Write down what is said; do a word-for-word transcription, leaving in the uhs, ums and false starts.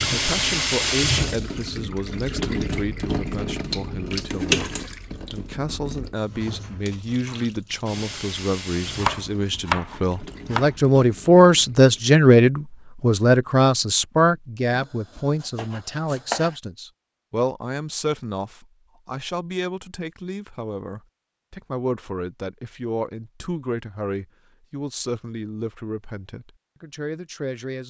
Her passion for ancient edifices was next in degree to her penchant for Henrietta Lund, and castles and abbeys made usually the charm of those reveries which his image did not fill. The electromotive force thus generated was led across a spark gap with points of a metallic substance. Well, I am certain of, I shall be able to take leave, however. Take my word for it that if you are in too great a hurry, you will certainly live to repent it. Secretary of the Treasury has